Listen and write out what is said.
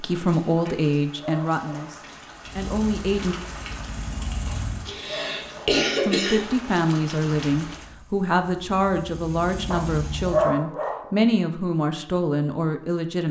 from old age and rottenness, and only 50 families are living who have the charge of a large number of children, many of whom are stolen or illegitimate.